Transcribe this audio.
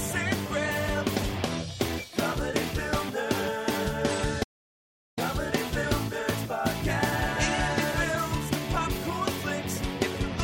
(no speech)